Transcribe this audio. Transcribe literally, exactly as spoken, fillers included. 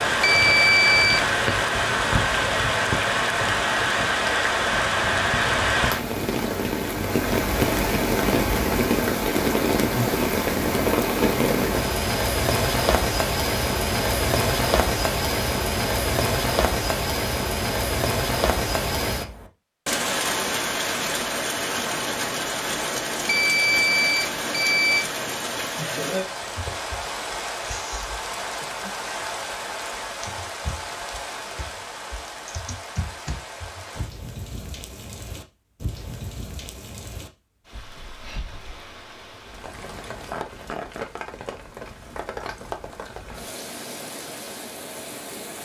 (no speech)